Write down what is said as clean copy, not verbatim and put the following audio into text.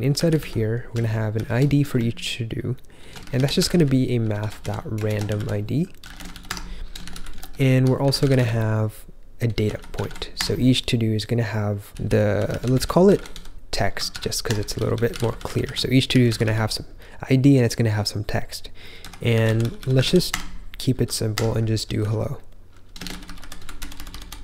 Inside of here, we're going to have an ID for each to-do, and that's just going to be a math.random ID. And we're also going to have a data point. So each to-do is going to have the, let's call it text, just because it's a little bit more clear. So each to-do is going to have some ID and it's going to have some text. And let's just keep it simple and just do hello.